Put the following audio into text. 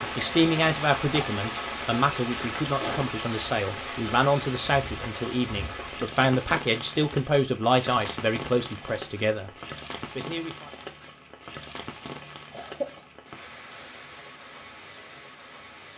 Steaming out of our predicament, a matter which we could not accomplish on the sail, we ran on to the southward until evening, but found the pack edge still composed of light ice very closely pressed together. But here we find...